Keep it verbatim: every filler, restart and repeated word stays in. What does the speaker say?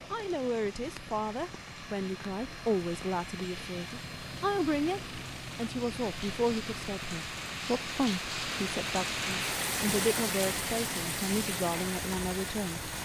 I know where it is, father, Wendy cried, always glad to be assertive. I'll bring it. And she was off before he could stop her. What fun, he said doubtfully, and they did not dare to say so when Missus Darling had not returned.